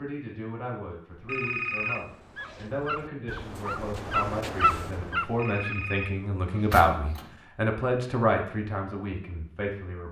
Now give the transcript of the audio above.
to do what I would for 3 weeks or a month, and though other conditions were imposed upon my freedom than the before-mentioned thinking and looking about me, and a pledge to write 3 times a week and faithfully